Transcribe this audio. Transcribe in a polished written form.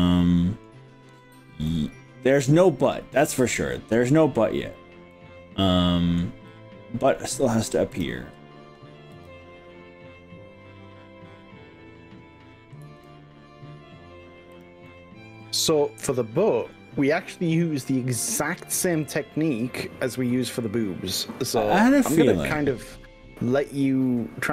There's no but, that's for sure. There's no but yet. But still has to appear. So for the butt, we actually use the exact same technique as we use for the boobs. So I'm gonna kind of let you try